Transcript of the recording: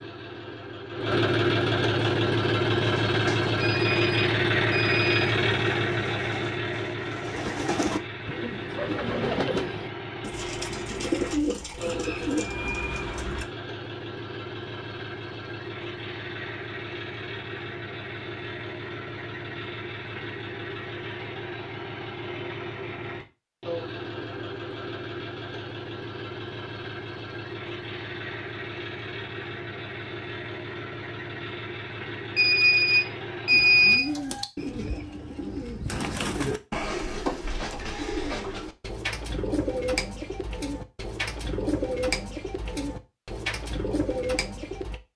(no speech)